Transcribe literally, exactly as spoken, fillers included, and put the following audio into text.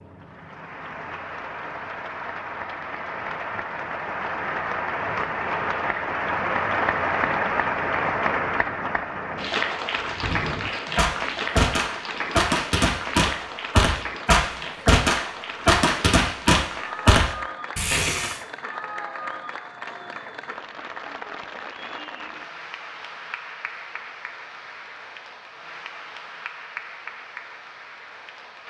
(no speech)